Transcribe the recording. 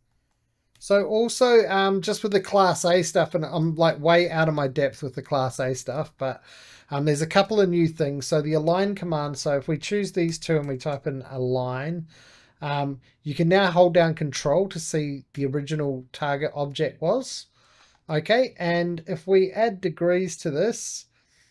So also, just with the Class A stuff, and I'm like way out of my depth with the Class A stuff, but there's a couple of new things. So the align command, so if we choose these two and we type in align, you can now hold down Control to see the original target object was. Okay, and if we add degrees to this,